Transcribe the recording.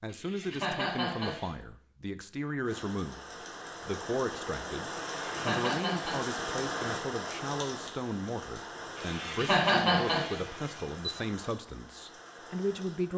As soon as it is taken from the fire, the exterior is removed, the core extracted, and the remaining part is placed in a sort of shallow stone mortar and briskly worked with a pestle of the same substance. And which would be